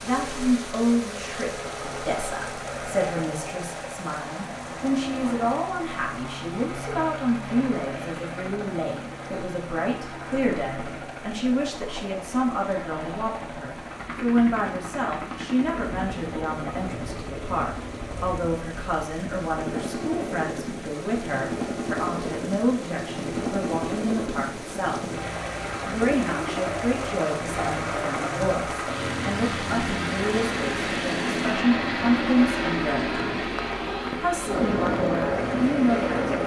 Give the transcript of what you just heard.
"That an old trick, Dessa," said her mistress, smiling. "When she is at all unhappy, she limps about on 3 legs as if really lame." It was a bright, clear day, and she wished that she had some other girl to walk with her, for when by herself, she never ventured beyond the entrance to the park. Although if her cousin or one of her school friends could go with her, her aunt had no objection to her walking in the park itself. Greyhound showed great joy at the sound of her own voice, and looked up in Maria's face with an expression of confidence and gratitude. "How silly you are, Laura! You know that.